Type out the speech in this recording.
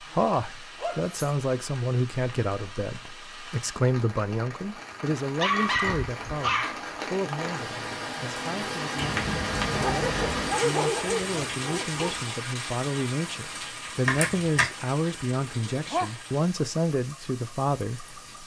"Ha! That sounds like someone who can't get out of bed," exclaimed the bunny uncle. It is a lovely story that follows, full of narrative, as powerful as nothing. We know so little of the new conditions of his bodily nature, that nothing is ours beyond conjecture. Once ascended to the Father,